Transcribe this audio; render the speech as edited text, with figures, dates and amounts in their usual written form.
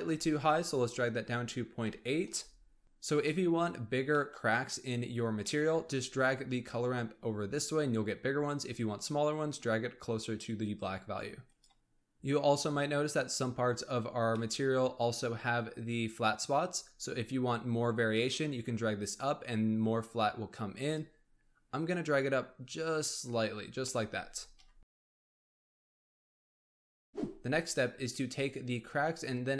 slightly too high, so let's drag that down to 0.8. So if you want bigger cracks in your material, just drag the color ramp over this way and you'll get bigger ones. If you want smaller ones, drag it closer to the black value. You also might notice that some parts of our material also have the flat spots. So if you want more variation, you can drag this up and more flat will come in. I'm going to drag it up just slightly, just like that. The next step is to take the cracks and then